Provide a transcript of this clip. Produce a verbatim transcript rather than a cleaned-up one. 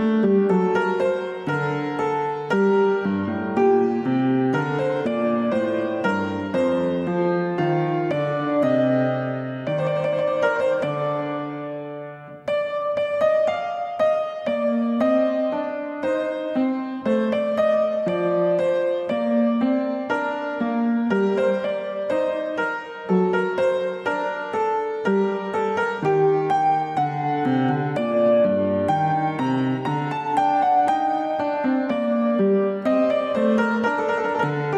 (no speech)